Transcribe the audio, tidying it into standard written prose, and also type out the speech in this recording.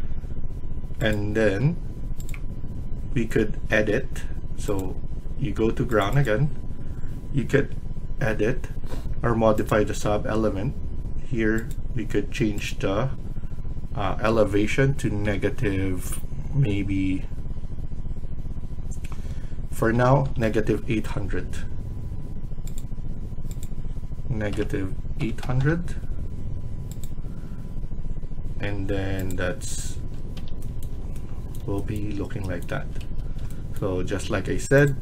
and then we could edit. So you go to ground again, you could edit or modify the sub element. Here we could change the elevation to negative, maybe for now negative 800. Negative 800, and then that's will be looking like that. So just like I said,